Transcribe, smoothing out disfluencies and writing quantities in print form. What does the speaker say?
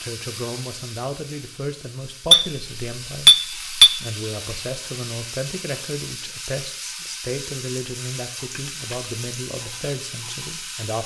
Church of Rome was undoubtedly the first and most populous of the empire, and we are possessed of an authentic record which attests the state of religion in that city about the middle of the 3rd century, and after